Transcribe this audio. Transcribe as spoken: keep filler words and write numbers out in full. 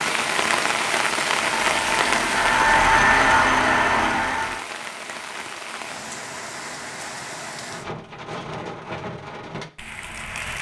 (no speech)